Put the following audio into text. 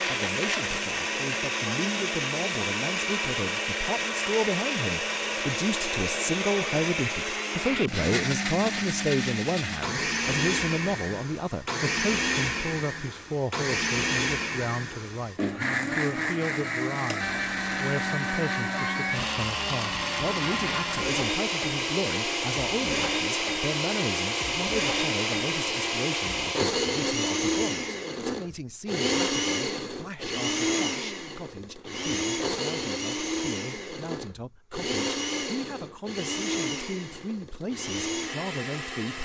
At the Nation Patrol, we inspect the Newington Mallboard and landscape where the department store behind him reduced to a single hieroglyphic. The photoplay is as far from the stage on the one hand as it is from the novel on the other. The coachman pulled up his 4 horses and looked round to the right, to a field of rye, where some peasants were sitting upon a cart. While the leading actor is entitled to his glory, as are all the actors, their mannerisms did not overshadow the latest inspirations of the creator of the film, alternating scene rapidly, flash after flash, cottage, field, mountaintop, field, mountaintop, cottage. We have a conversation between 3 places rather than 3